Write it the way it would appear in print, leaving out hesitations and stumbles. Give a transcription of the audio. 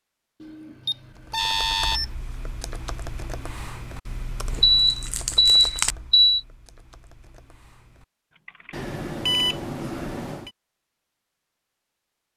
(no speech)